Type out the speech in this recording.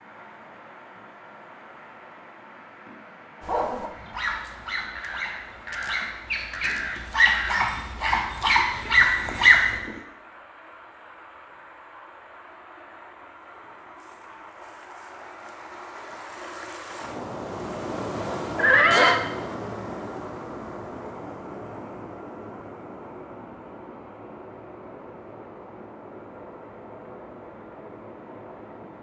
(no speech)